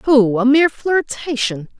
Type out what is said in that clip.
Pooh, a mere flirtation.